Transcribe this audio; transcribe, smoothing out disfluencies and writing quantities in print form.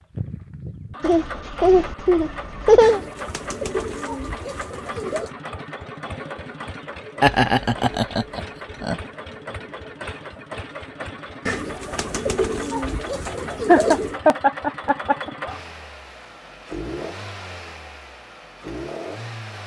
(no speech)